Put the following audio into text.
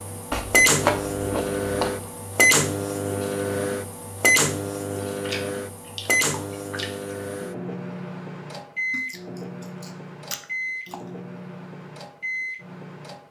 (no speech)